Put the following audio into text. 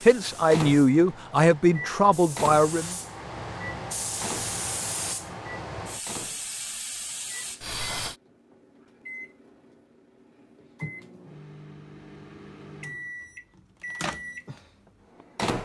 Since I knew you, I have been troubled by a